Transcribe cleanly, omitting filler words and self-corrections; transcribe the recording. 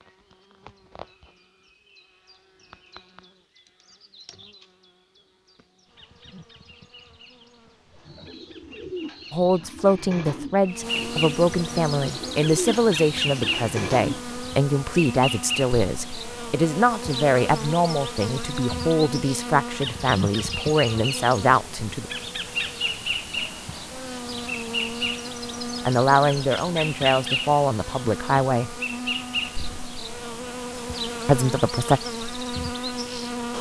Holds floating the threads of a broken family in the civilization of the present day, incomplete as it still is. It is not a very abnormal thing to behold these fractured families pouring themselves out into and allowing their own entrails to fall on the public highway. Present of a procession.